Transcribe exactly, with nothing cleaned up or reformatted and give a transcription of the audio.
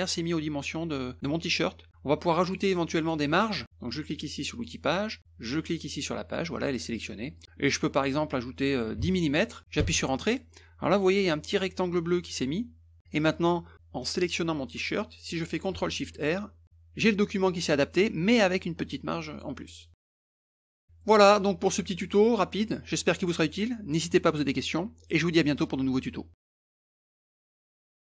c'est mis aux dimensions de, de mon t-shirt. On va pouvoir rajouter éventuellement des marges, donc je clique ici sur l'outil page, je clique ici sur la page, voilà, elle est sélectionnée, et je peux par exemple ajouter euh, dix millimètres, j'appuie sur entrée, alors là vous voyez il y a un petit rectangle bleu qui s'est mis, et maintenant en sélectionnant mon t-shirt, si je fais contrôle shift R, j'ai le document qui s'est adapté, mais avec une petite marge en plus. Voilà donc pour ce petit tuto rapide, j'espère qu'il vous sera utile, n'hésitez pas à poser des questions, et je vous dis à bientôt pour de nouveaux tutos.